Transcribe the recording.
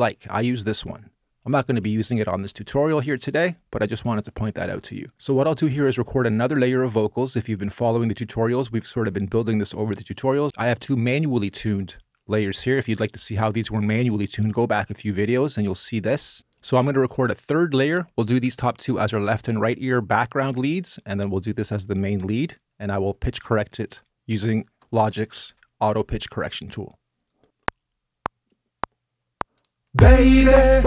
like. I use this one. I'm not going to be using it on this tutorial here today, but I just wanted to point that out to you. So what I'll do here is record another layer of vocals. If you've been following the tutorials, we've sort of been building this over the tutorials. I have 2 manually tuned layers here. If you'd like to see how these were manually tuned, go back a few videos and you'll see this. So I'm going to record a 3rd layer. We'll do these top 2 as our left and right ear background leads, and then we'll do this as the main lead, and I will pitch correct it using Logic's auto pitch correction tool. Baby.